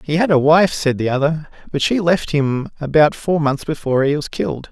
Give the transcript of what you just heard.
He had a wife, said the other, but she left him about 4 months before he was killed.